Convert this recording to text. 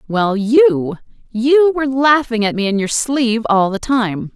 Well, you were laughing at me in your sleeve all the time.